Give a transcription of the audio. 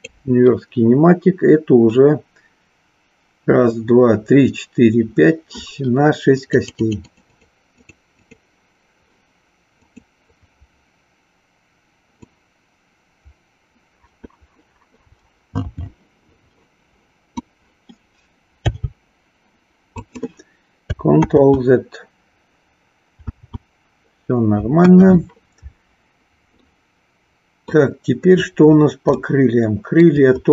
Universe Kinematic. Это уже 1, 2, 3, 4, 5 на 6 костей. Ctrl-Z. Все нормально. Так, теперь что у нас по крыльям? Крылья